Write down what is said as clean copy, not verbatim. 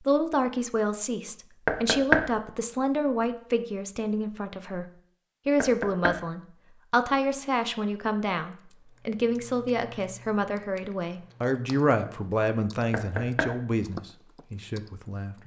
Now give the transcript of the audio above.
The little darky's wails ceased, and she looked up at the slender white figure standing in front of her. "Here is your blue muslin. I'll tie your sash when you come down," and giving Sylvia a kiss, her mother hurried away. "Served you right for blabbin' things that hain't your business," he shook with laughter.